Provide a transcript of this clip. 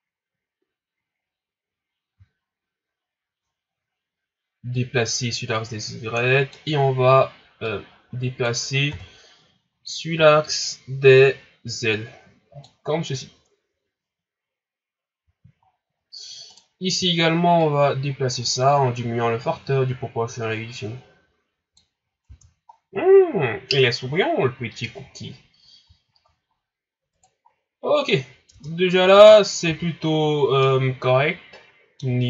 déplacer sur l'axe des Y et on va déplacer sur l'axe des Z, comme ceci. Ici également, on va déplacer ça en diminuant le facteur du proportionnel addition. Il est souriant le petit cookie. Ok, déjà là, c'est plutôt correct.